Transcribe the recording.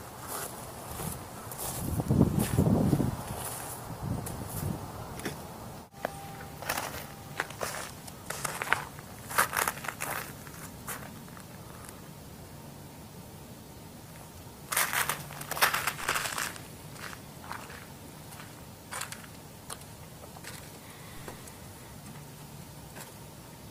(no speech)